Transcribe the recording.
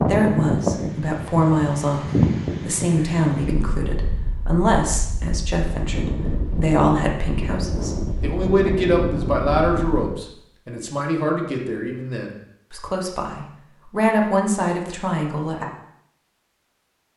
There it was, about 4 miles off. The same town, we concluded. Unless, as Jeff ventured, they all had pink houses. The only way to get up is by ladders or ropes, and it's mighty hard to get there even then. It was close by. Ran up one side of the triangle